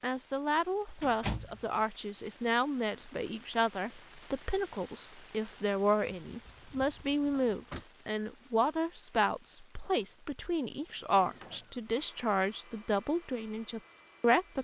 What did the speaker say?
As the lateral thrust of the arches is now met by each other, the pinnacles, if there were any, must be removed, and water spouts placed between each arch to discharge the double drainage of. Correct the